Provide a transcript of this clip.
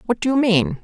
What do you mean?